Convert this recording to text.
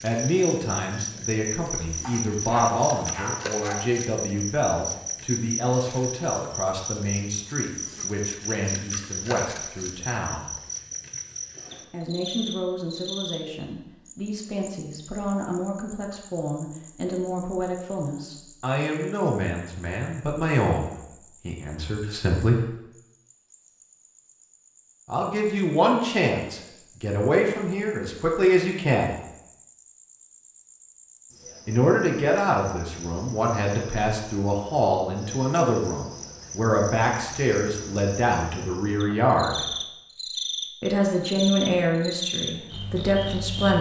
At meal times, they accompanied either Bob Ollinger or J.W. Bell to the Ellis Hotel across the main street, which ran east and west through town. As nations rose in civilization, these fancies put on a more complex form and a more poetic fullness. "I am no man's man but my own," he answered simply. "I'll give you one chance. Get away from here as quickly as you can." In order to get out of this room, one had to pass through a hall into another room, where a back stairs led down to the rear yard. It has the genuine air and mystery, the depth and splendor